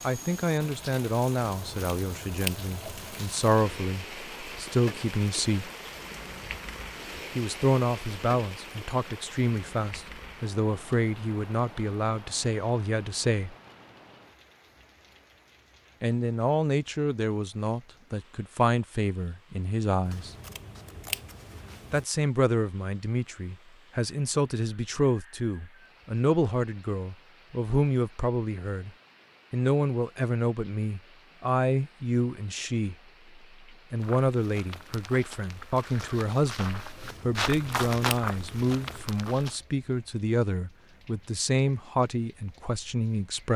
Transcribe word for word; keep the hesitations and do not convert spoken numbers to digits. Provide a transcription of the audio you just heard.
"I think I understand it all now," said Alyosha gently and sorrowfully, still keeping his seat. He was thrown off his balance and talked extremely fast, as though afraid he would not be allowed to say all he had to say. And in all nature there was naught that could find favor in his eyes. That same brother of mine, Dmitri, has insulted his betrothed too, a noble-hearted girl, of whom you have probably heard, and no one will ever know but me, I, you, and she, and one other lady, her great friend, talking to her husband. Her big brown eyes moved from one speaker to the other with the same haughty and questioning expression.